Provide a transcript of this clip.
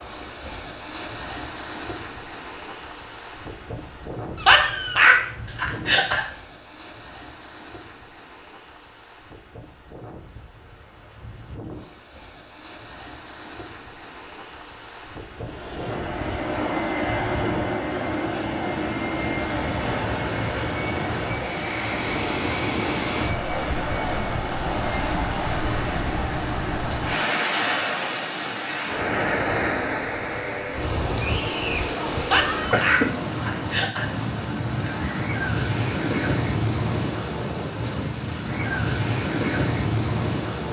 (no speech)